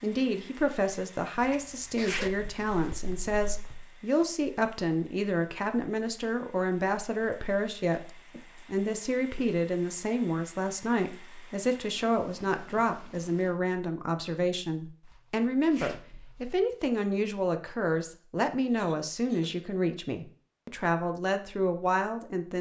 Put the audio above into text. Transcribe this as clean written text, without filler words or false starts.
Indeed, he professes the highest esteem for your talents, and says you'll see Upton either a cabinet minister or ambassador at Paris yet; and this he repeated in the same words last night, as if to show it was not dropped as a mere random observation. And remember, if anything unusual occurs, let me know as soon as you can reach me." The road they travelled led through a wild and thin